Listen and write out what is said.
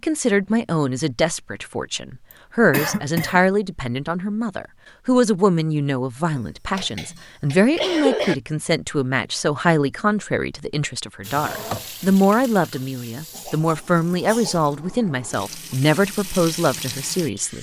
considered my own as a desperate fortune, hers as entirely dependent on her mother, who was a woman of violent passions, and very unlikely to consent to a match so highly contrary to the interest of her daughter. The more I loved Amelia, the more firmly I resolved within myself never to propose love to her seriously.